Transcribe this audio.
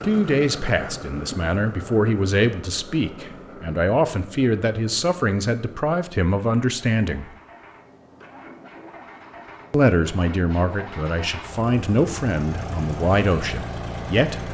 2 days passed in this manner before he was able to speak, and I often feared that his sufferings had deprived him of understanding. Letters, my dear Margaret, that I should find no friend on the wide ocean. Yet